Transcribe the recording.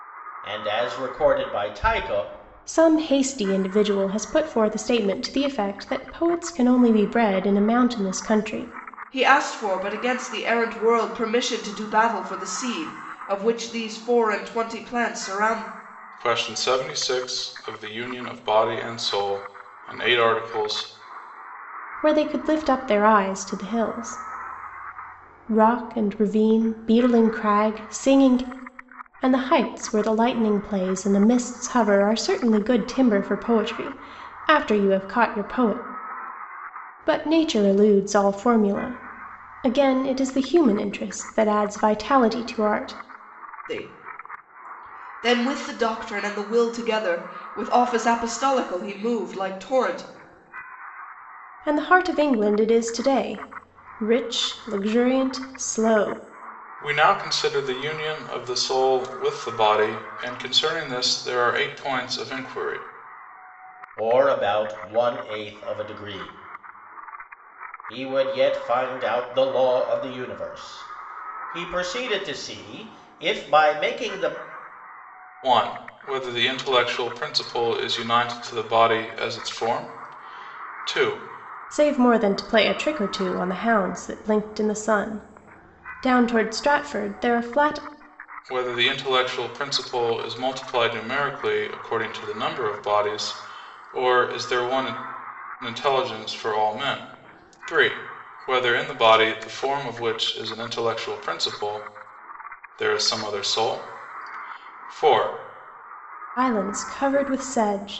And as recorded by Tycho, some hasty individual has put forth a statement to the effect that poets can only be bred in a mountainous country. He asked for, but against the errant world, permission to do battle for the seed, of which these 24 plants surround them. Question 76 of the Union of Body and Soul, on 8 articles, where they could lift up their eyes to the hills. Rock and ravine, beetling crag, singing, and the heights where the lightning plays and the mists hover are certainly good timber for poetry, after you have caught your poet. But nature eludes all formula. Again, it is the human interest that adds vitality to art. Then with the doctrine and the will together, with office apostolical he moved like torrent. And the heart of England it is today, rich, luxuriant, slow. We now consider the union of the soul with the body, and concerning this there are 8 points of inquiry. Or about 1/8 of a degree. He would yet find out the law of the universe. He proceeded to see if by making the 1. Whether the intellectual principle is united to the body as its form. 2. Save more than to play a trick or two on the hounds that blinked in the sun. Down toward Stratford there are flat. Whether the intellectual principle is multiplied numerically according to the number of bodies, or is there one intelligence for all men. 3. Whether in the body, the form of which is an intellectual principle, there is some other soul. 4. Islands covered with sedge,